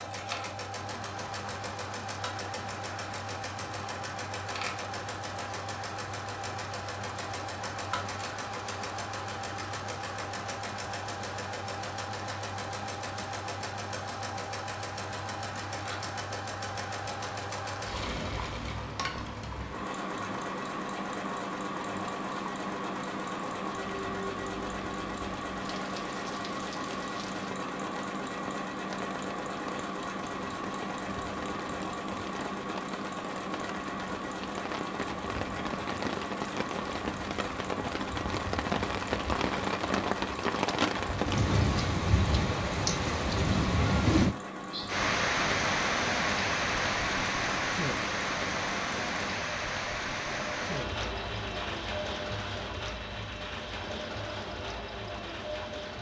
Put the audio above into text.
(no speech)